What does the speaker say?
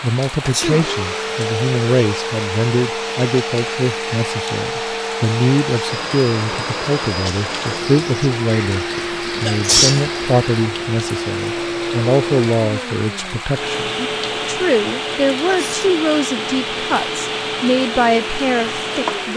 The multiplication of the human race had rendered agriculture necessary. The need of securing to the cultivator the fruit of his labor made permanent property necessary, and also laws for its protection. True, there were 2 rows of deep cuts, made by a pair of thick